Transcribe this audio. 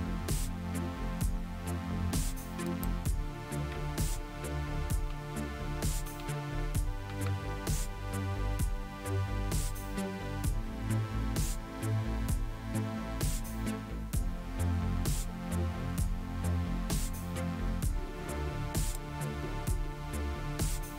(no speech)